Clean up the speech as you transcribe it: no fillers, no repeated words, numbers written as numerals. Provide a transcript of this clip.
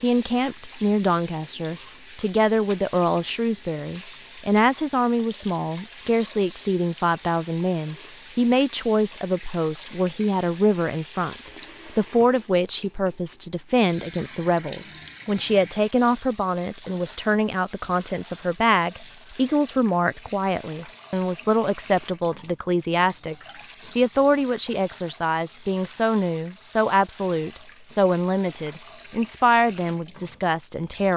He encamped near Doncaster, together with the Earl of Shrewsbury, and as his army was small, scarcely exceeding 5,000 men, he made choice of a post where he had a river in front, the ford of which he purposed to defend against the rebels. When she had taken off her bonnet and was turning out the contents of her bag, Eagles remarked quietly, and was little acceptable to the ecclesiastics, the authority which she exercised being so new, so absolute, so unlimited, inspired them with disgust and terror.